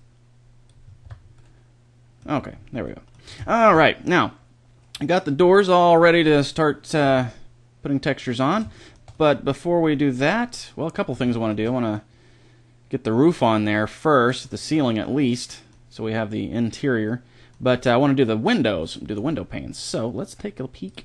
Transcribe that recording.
Okay, there we go. All right, now I got the doors all ready to start putting textures on. But before we do that, well, a couple things I want to do. I want to get the roof on there first, the ceiling at least, so we have the interior. But I want to do the windows, do the window panes. So let's take a peek